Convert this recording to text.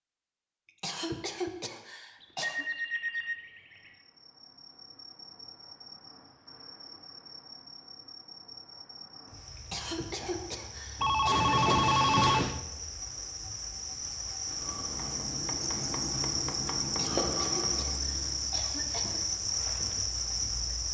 (no speech)